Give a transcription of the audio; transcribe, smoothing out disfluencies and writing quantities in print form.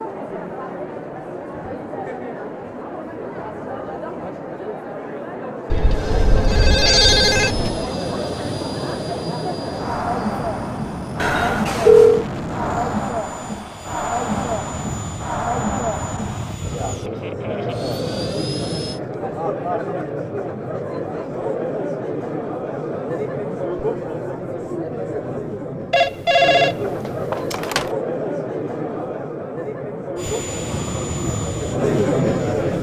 (no speech)